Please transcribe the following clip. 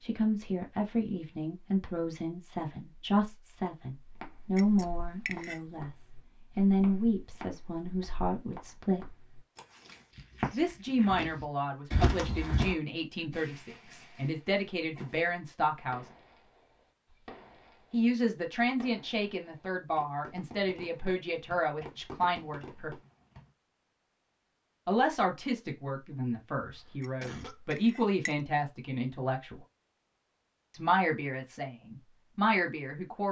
She comes here every evening and throws in 7, just 7, no more and no less, and then weeps as one whose heart would split. This G minor ballade was published in June 1836 and is dedicated to Baron Stockhausen. He uses the transient shake in the third bar instead of the appoggiatura which Klindworth prefers. A less artistic work than the first, he wrote, but equally fantastic and intellectual. Meyerbeer is saying, Meyerbeer, who